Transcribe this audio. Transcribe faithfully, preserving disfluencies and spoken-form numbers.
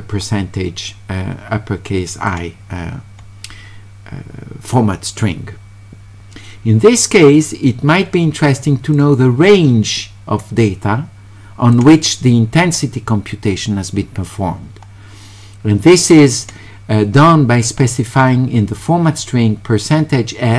percentage uh, uppercase I uh, uh, format string. In this case, it might be interesting to know the range of data on which the intensity computation has been performed. And this is uh, done by specifying in the format string percentage S